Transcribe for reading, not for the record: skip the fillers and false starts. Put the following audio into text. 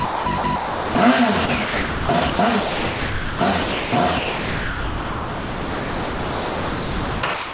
(no speech)